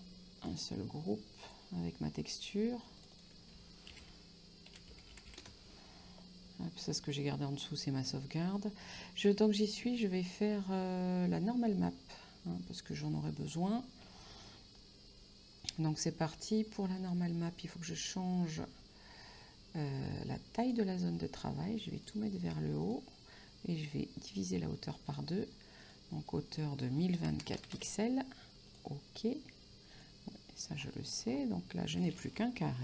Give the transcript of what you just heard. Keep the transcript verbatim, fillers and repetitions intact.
un seul groupe avec ma texture. Ça, ce que j'ai gardé en dessous, c'est ma sauvegarde. Je, tant que j'y suis, je vais faire euh, la normal map, hein, parce que j'en aurai besoin. Donc c'est parti pour la normal map. Il faut que je change euh, la taille de la zone de travail. Je vais tout mettre vers le haut et je vais diviser la hauteur par deux. Donc hauteur de mille vingt-quatre pixels. OK. Ça, je le sais. Donc là, je n'ai plus qu'un carré.